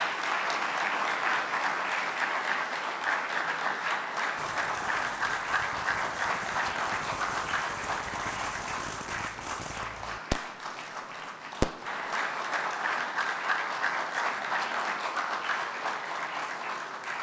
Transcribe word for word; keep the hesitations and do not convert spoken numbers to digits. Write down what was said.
(no speech)